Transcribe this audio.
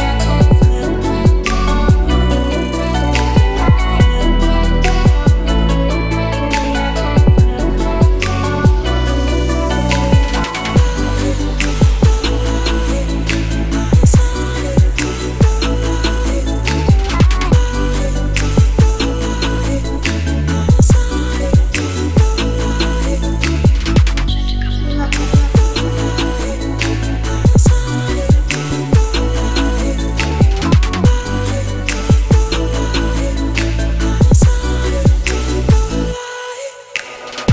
(no speech)